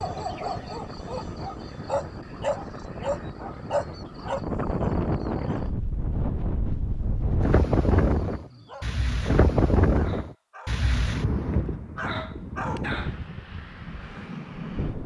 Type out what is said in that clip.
(no speech)